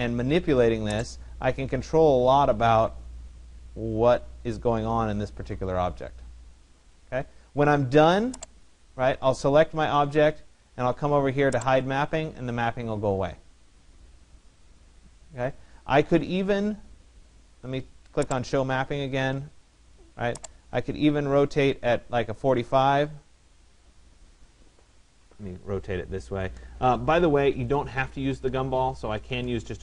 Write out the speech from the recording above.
and manipulating this, I can control a lot about what is going on in this particular object. Okay? When I'm done, right, I'll select my object, and I'll come over here to hide mapping, and the mapping will go away. Okay? I could even, let me click on show mapping again, right? I could even rotate at like a 45. Let me rotate it this way. By the way, you don't have to use the gumball, so I can use just